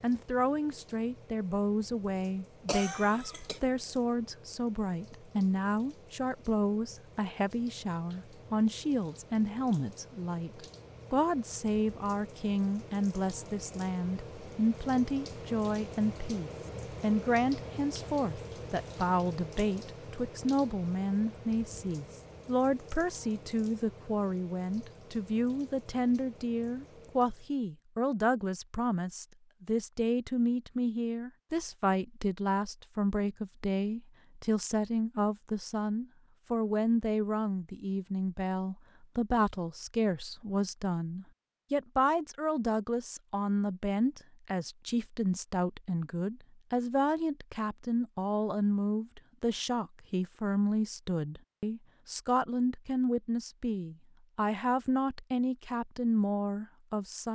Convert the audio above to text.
and throwing straight their bows away, they grasped their swords so bright, and now sharp blows a heavy shower on shields and helmets light. God save our King and bless this land in plenty, joy, and peace, and grant henceforth that foul debate twixt noble men may cease. Lord Percy to the quarry went to view the tender deer. Quoth he, Earl Douglas promised this day to meet me here. This fight did last from break of day till setting of the sun, for when they rung the evening bell, the battle scarce was done. Yet bides Earl Douglas on the bent, as chieftain stout and good, as valiant captain all unmoved, the shock he firmly stood. Scotland can witness be, I have not any captain more of